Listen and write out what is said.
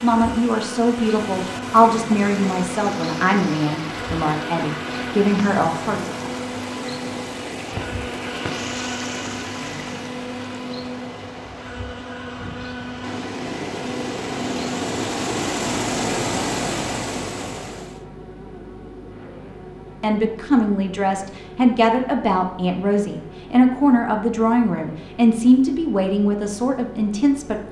Mama, you are so beautiful. I'll just marry you myself when I'm a man, remarked Eddie, giving her a heart attack. And becomingly dressed, had gathered about Aunt Rosie in a corner of the drawing room and seemed to be waiting with a sort of intense but